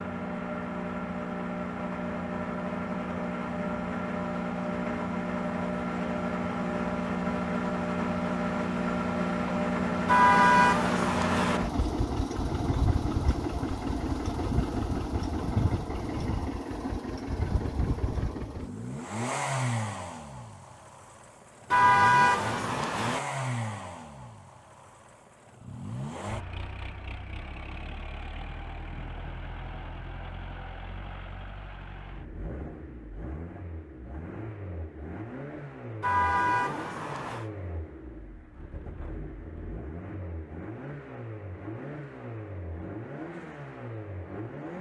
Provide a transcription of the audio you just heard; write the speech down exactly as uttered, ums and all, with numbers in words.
(no speech)